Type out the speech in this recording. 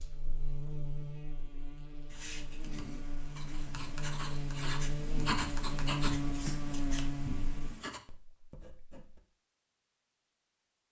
(no speech)